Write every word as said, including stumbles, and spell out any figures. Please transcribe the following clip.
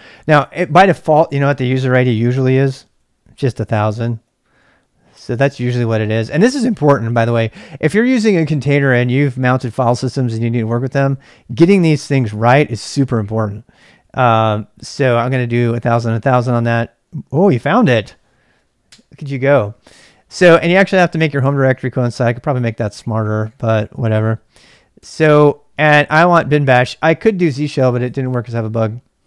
Now, it, by default, you know what the user I D usually is? Just a thousand. So that's usually what it is. And this is important, by the way. If you're using a container and you've mounted file systems and you need to work with them, getting these things right is super important. Um, so I'm going to do a thousand, a thousand on that. Oh, you found it. Look at you go. So, and you actually have to make your home directory coincide. I could probably make that smarter, but whatever. So, and I want bin bash. I could do Z shell, but it didn't work because I have a bug.